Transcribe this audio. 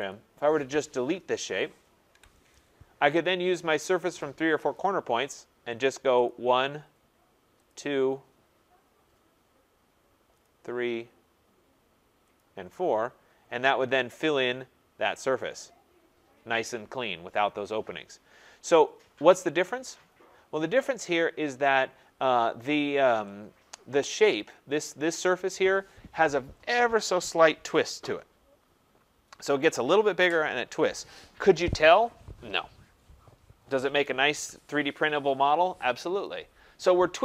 If I were to just delete this shape, I could then use my surface from 3 or 4 corner points and just go 1, 2, 3, and 4, and that would then fill in that surface nice and clean without those openings. So what's the difference? Well, the difference here is that the shape, this surface here, has a ever so slight twist to it. So it gets a little bit bigger and it twists. Could you tell? No. Does it make a nice 3D printable model? Absolutely. So we're